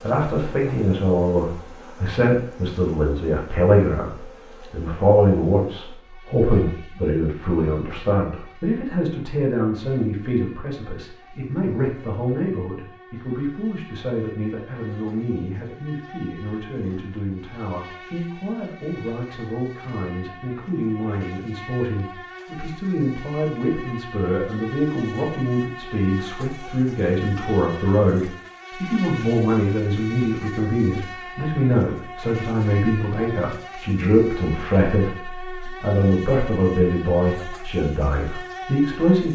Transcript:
And after fighting us all over, I sent Mr. Lindsay a telegram in the following words, hoping that he would fully understand. But if it has to tear down so many feet of precipice, it may wreck the whole neighbourhood. It would be foolish to say that neither Adam nor me have any fear in returning to Doom Tower. We acquired all rights of all kinds, including mining and sporting. It was to be implied whip and spur, and the vehicle rocking with its speed swept through the gate and tore up the road. If you want more money than is immediately convenient, let me know, so that I may be your baker. She drooped and fretted, and on the birth of her baby boy, she had died. The explosive